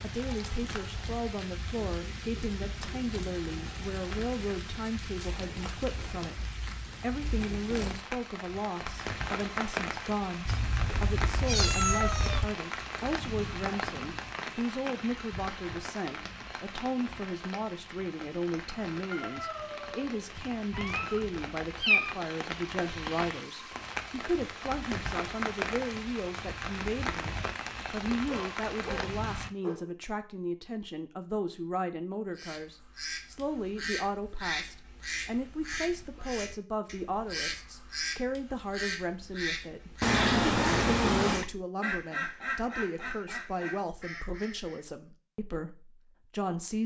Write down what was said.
A daily paper sprawled on the floor, gaping rectangularly where a railroad timetable had been clipped from it. Everything in the room spoke of a loss, of an essence gone, of its soul and life departed. Ellsworth Remsen, whose old Knickerbocker descent atoned for his modest rating at only 10 millions, ate his canned beef daily by the campfires of the Gentle Riders. He could have flung himself under the very wheels that conveyed her, but he knew that would be the last means of attracting the attention of those who ride in motor cars. Slowly the auto passed, and if we placed the poets above the autoists, carried the heart of Remsen with it. He began looking over to a lumberman, doubly accursed by wealth and provincialism. John C.